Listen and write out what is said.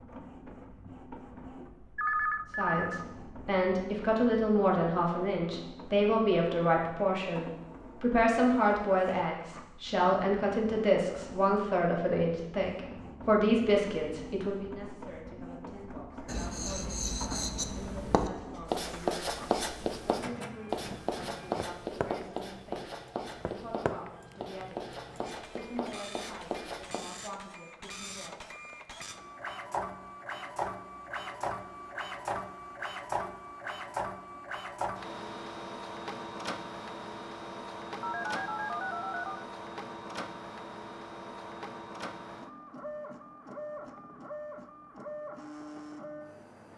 sides, and if cut a little more than ½ inch, they will be of the right proportion. Prepare some hard-boiled eggs, shell and cut into discs 1/3 of an inch thick. For these biscuits, it will be necessary to have a tin box about 4 inches high and a little less